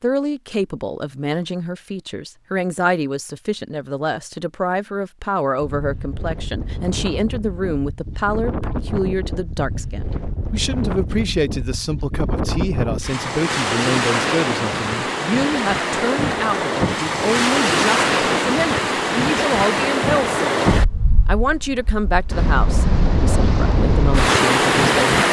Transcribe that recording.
Thoroughly capable of managing her features, her anxiety was sufficient nevertheless to deprive her of power over her complexion, and she entered the room with the pallor peculiar to the dark-skinned. We shouldn't have appreciated the simple cup of tea had our sensibilities remained unstirred this afternoon. You have turned out the only justice of the minute, and you shall all be in hell soon. I want you to come back to the house, he said abruptly the moment she entered his room.